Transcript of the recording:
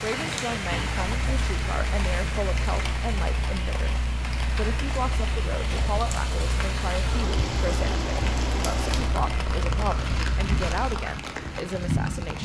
Raven's young men climb into a streetcar, and they are full of health and life and vigor. But a few blocks up the road, they call out Rattles and inquire feebly for a sandwich. About 6 o'clock is a problem, and to get out again is an assassination.